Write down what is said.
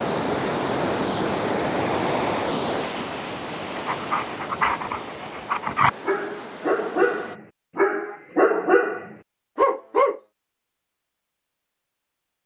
(no speech)